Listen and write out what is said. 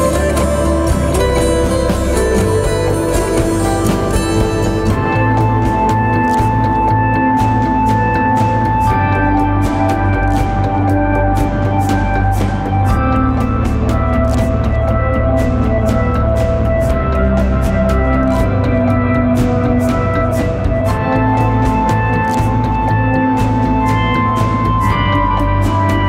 (no speech)